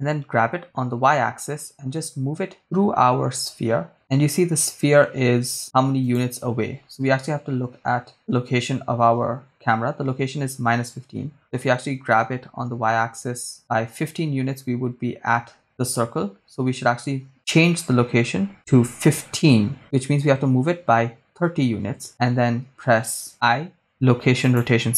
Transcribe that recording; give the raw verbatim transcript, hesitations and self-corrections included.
and then grab it on the y-axis and just move it through our sphere. And you see the sphere is how many units away. So we actually have to look at the location of our camera. The location is minus fifteen. If you actually grab it on the y-axis by fifteen units, we would be at the circle. So we should actually change the location to fifteen, which means we have to move it by thirty units and then press I, location rotation